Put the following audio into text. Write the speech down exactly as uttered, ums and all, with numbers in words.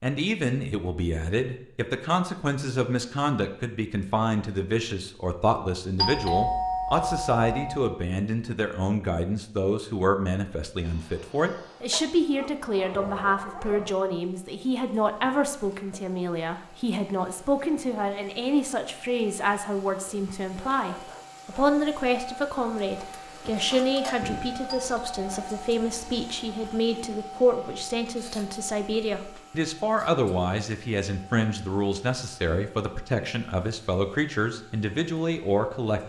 And even, it will be added, if the consequences of misconduct could be confined to the vicious or thoughtless individual, ought society to abandon to their own guidance those who were manifestly unfit for it? It should be here declared on behalf of poor John Eames that he had not ever spoken to Amelia. He had not spoken to her in any such phrase as her words seemed to imply. Upon the request of a comrade, Gershuni had repeated the substance of the famous speech he had made to the court which sentenced him to Siberia. It is far otherwise if he has infringed the rules necessary for the protection of his fellow creatures, individually or collectively.